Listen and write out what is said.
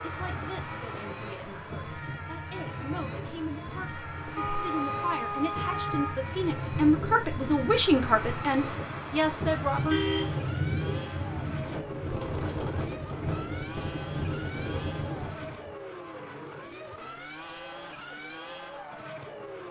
It's like this, said Andrea in a hurry. That egg, that came in the carpet. We put it in the fire, and it hatched into the phoenix, and the carpet was a wishing carpet, and... Yes, said Robert.